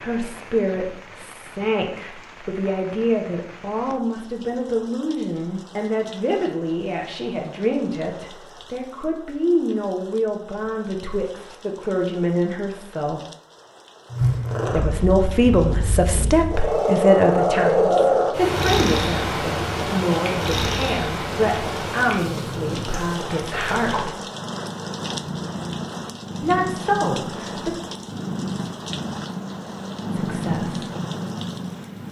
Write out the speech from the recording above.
Her spirit sank with the idea that all must have been a delusion, and that vividly, as she had dreamed it, there could be no real bond betwixt the clergyman and herself. There was no feebleness of step as at other times. His friend was not there, nor his hand rested ominously upon his heart. Not so.